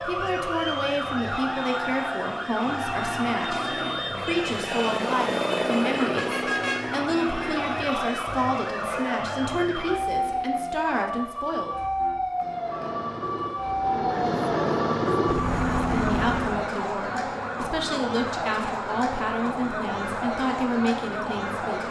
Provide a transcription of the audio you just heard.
People are torn away from the people they care for. Homes are smashed. Creatures full of life and memories. And little peculiar gifts are scalded and smashed and torn to pieces and starved and spoiled. And the outcome of the war especially looked after all patterns and plans and thought they were making things good.